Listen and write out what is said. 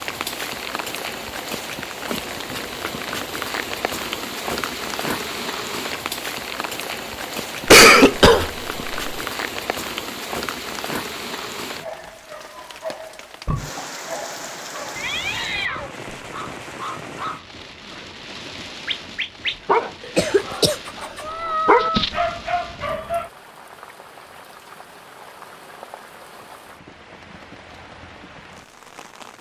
(no speech)